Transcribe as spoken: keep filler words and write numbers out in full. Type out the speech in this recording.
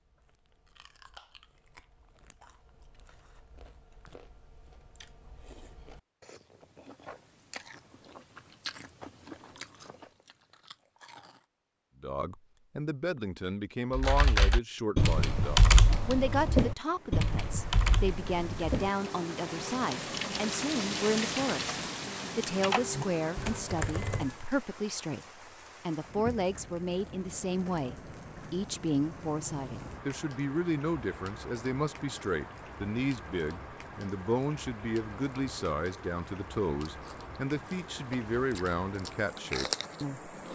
Dog, and the Bedlington became a long-legged, short-bodied dog. When they got to the top of the fence, they began to get down on the other side, and soon were in the forest. The tail was square and stubby and perfectly straight, and the four legs were made in the same way, each being four-sided. There should be really no difference, as they must be straight, the knees big, and the bones should be of goodly size down to the toes, and the feet should be very round and cat-shaped.